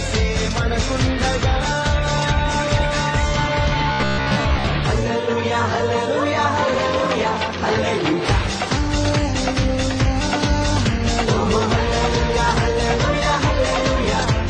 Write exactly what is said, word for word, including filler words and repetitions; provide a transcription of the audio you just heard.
(no speech)